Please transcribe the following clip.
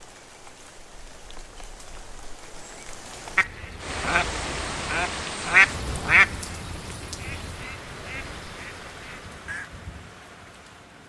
(no speech)